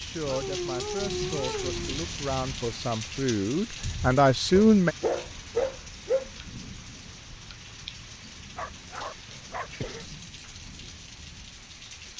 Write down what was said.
Sure that my first thought was to look round for some food, and I soon made